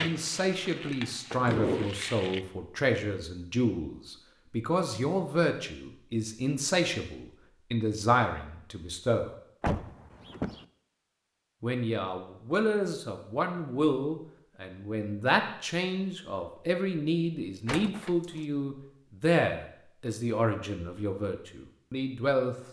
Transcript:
insatiably striveth your soul for treasures and jewels, because your virtue is insatiable in desiring to bestow. When ye are willers of one will, and when that change of every need is needful to you, there is the origin of your virtue. He dwelleth